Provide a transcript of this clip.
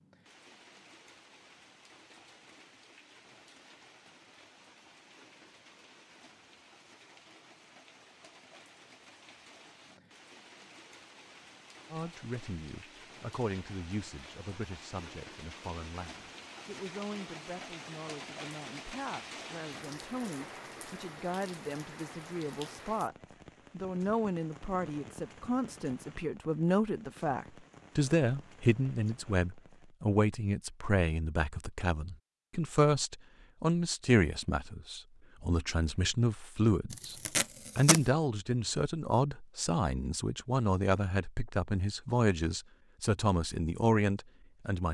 Large retinue, according to the usage of a British subject in a foreign land. It was owing to Bethel's knowledge of the mountain paths, rather than Tony's, which had guided them to this agreeable spot, though no one in the party except Constance appeared to have noted the fact. 'Tis there, hidden in its web, awaiting its prey in the back of the cavern, conversed on mysterious matters, on the transmission of fluids, and indulged in certain odd signs which one or the other had picked up in his voyages, Sir Thomas in the Orient, and my